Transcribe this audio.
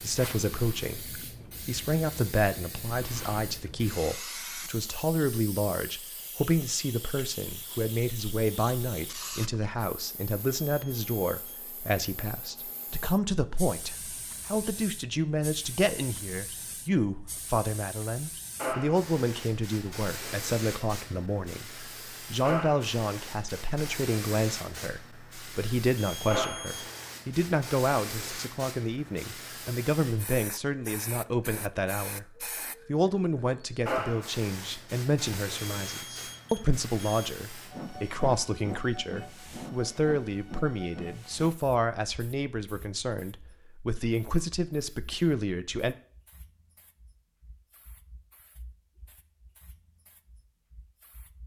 The step was approaching. He sprang off the bed and applied his eye to the keyhole, which was tolerably large, hoping to see the person who had made his way by night into the house and had listened at his door as he passed. To come to the point, how the deuce did you manage to get in here, you, Father Madeleine? When the old woman came to do the work at 7 o'clock in the morning, Jean Valjean cast a penetrating glance on her, but he did not question her. He did not go out until 6 o'clock in the evening, and the government bank certainly is not open at that hour. The old woman went to get the bill changed and mentioned her surmises. The old principal lodger, a cross-looking creature, who was thoroughly permeated, so far as her neighbors were concerned, with the inquisitiveness peculiar to